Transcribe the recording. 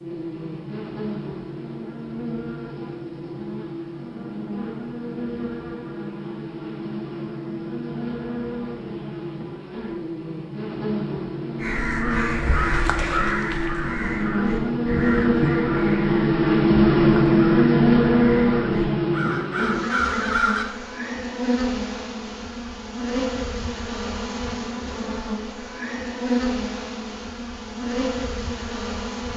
(no speech)